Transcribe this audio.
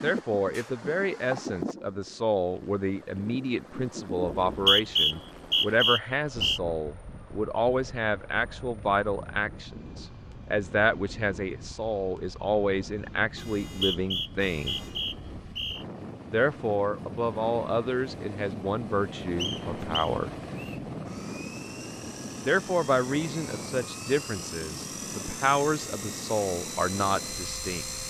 Therefore, if the very essence of the soul were the immediate principle of operation, whatever has a soul would always have actual vital actions, as that which has a soul is always an actually living thing. Therefore, above all others, it has one virtue or power. Therefore, by reason of such differences, the powers of the soul are not distinct.